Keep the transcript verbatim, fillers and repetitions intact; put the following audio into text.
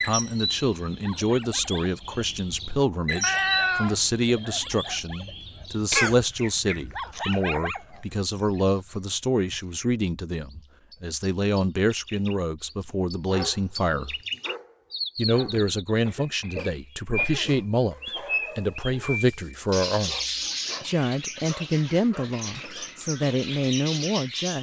Tom and the children enjoyed the story of Christian's pilgrimage from the city of destruction to the celestial city, the more because of her love for the story she was reading to them as they lay on bearskin rugs before the blazing fire. You know, there is a grand function today to propitiate Moloch and to pray for victory for our armies. Judge, and to condemn the law so that it may no more judge.